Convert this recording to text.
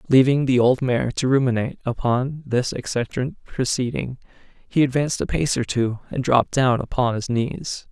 Leaving the old mare to ruminate upon this eccentric proceeding, he advanced a pace or two and dropped down upon his knees.